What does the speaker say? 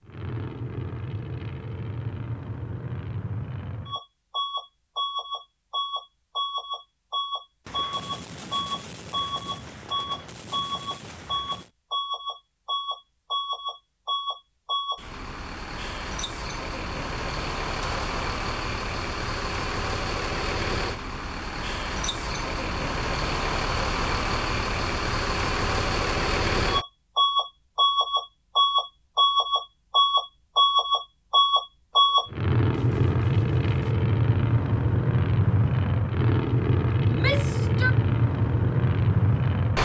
Mr.